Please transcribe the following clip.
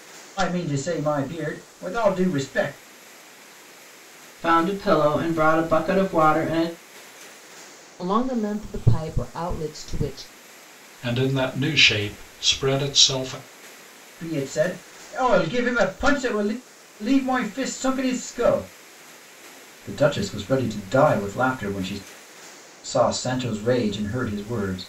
I mean to say, my beard, with all due respect. Found a pillow and brought a bucket of water and along the length of the pipe were outlets to which, and in that new shape, spread itself. Be it said, oh, I'll give him a punch that will leave my fist sunk in his skull. The Duchess was ready to die with laughter when she saw Sancho's rage and heard his words.